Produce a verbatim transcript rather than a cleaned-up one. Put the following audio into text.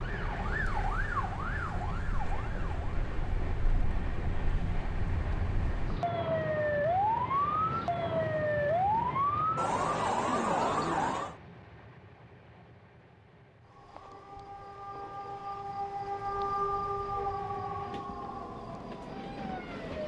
(no speech)